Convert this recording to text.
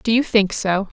Do you think so?